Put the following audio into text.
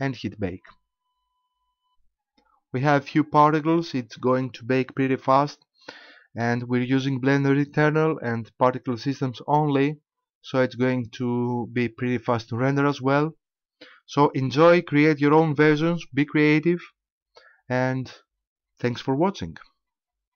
and hit bake. We have few particles, it's going to bake pretty fast, and we're using Blender Eternal and particle systems only, so it's going to be pretty fast to render as well. So enjoy, create your own versions, be creative, and thanks for watching.